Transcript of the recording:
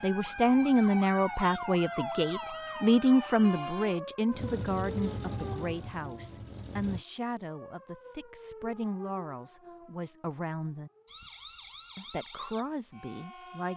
They were standing in the narrow pathway of the gate, leading from the bridge into the gardens of the great house, and the shadow of the thick-spreading laurels was around them. That Crosby, like